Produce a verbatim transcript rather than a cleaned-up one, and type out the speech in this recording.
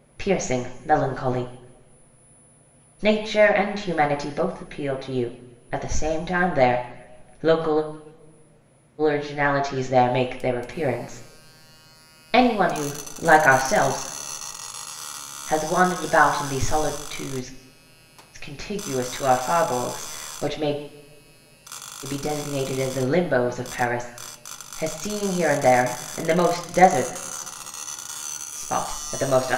piercing melancholy. Nature and humanity both appeal to you at the same time there. Local originalities there make their appearance. Anyone who, like ourselves, has wandered about in these solitudes contiguous to our faubourgs, which may be designated as the limbos of Paris, has seen here and there, in the most desert spot, at the most